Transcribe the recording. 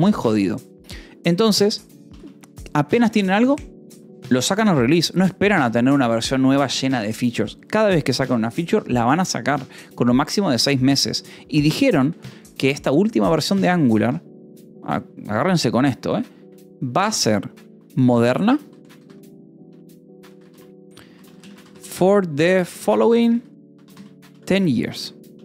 muy jodido. Entonces, apenas tienen algo, lo sacan al release. No esperan a tener una versión nueva llena de features. Cada vez que sacan una feature, la van a sacar con un máximo de 6 meses. Y dijeron que esta última versión de Angular, agárrense con esto, va a ser moderna for the following 10 years.